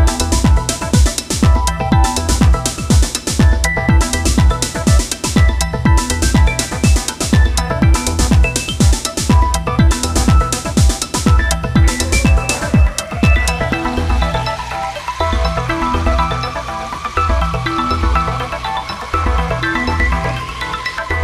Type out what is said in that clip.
(no speech)